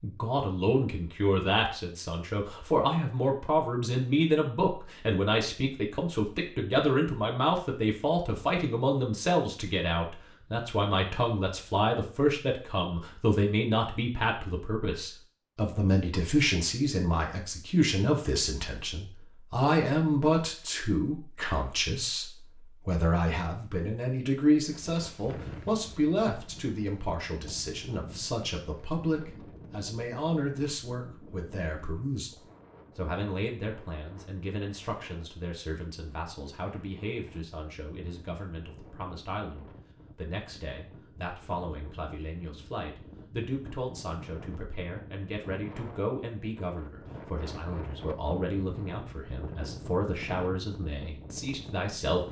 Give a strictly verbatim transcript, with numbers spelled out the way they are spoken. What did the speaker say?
"God alone can cure that," said Sancho, "for I have more proverbs in me than a book, and when I speak they come so thick together into my mouth that they fall to fighting among themselves to get out. That's why my tongue lets fly the first that come, though they may not be pat to the purpose." Of the many deficiencies in my execution of this intention, I am but too conscious. Whether I have been in any degree successful must be left to the impartial decision of such of the public as may honor this work with their perusal. So having laid their plans and given instructions to their servants and vassals how to behave to Sancho in his government of the promised island, the next day, that following Clavileño's flight, the Duke told Sancho to prepare and get ready to go and be governor, for his islanders were already looking out for him as for the showers of May. "Seest thyself